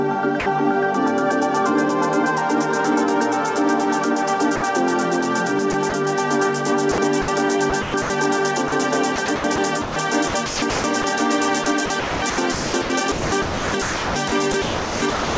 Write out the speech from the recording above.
(no speech)